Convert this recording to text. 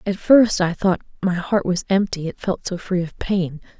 At first I thought my heart was empty, it felt so free of pain.